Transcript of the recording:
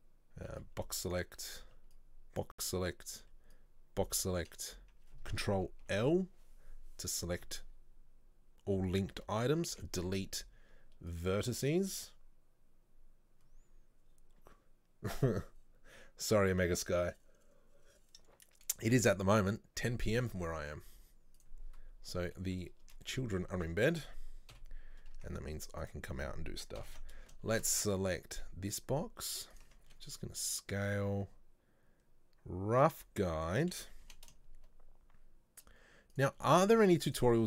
box select, box select, box select, Control L to select all linked items, delete vertices. Sorry, Omega Sky. It is at the moment 10 PM from where I am. So the children are in bed, and that means I can come out and do stuff. Let's select this box. Just going to scale rough guide. Now, are there any tutorials